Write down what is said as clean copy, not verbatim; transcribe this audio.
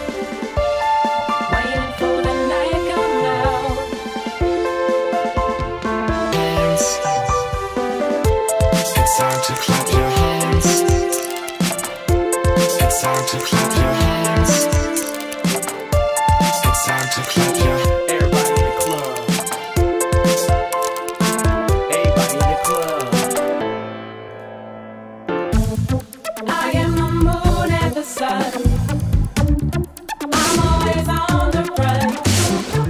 (no speech)